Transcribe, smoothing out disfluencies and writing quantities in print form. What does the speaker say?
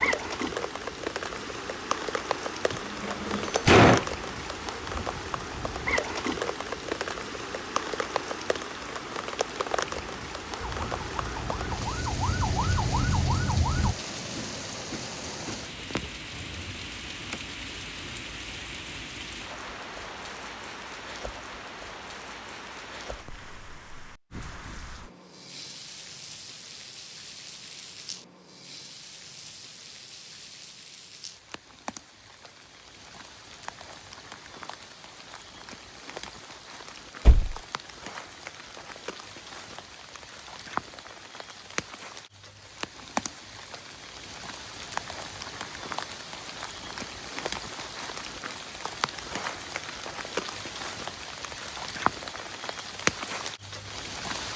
(no speech)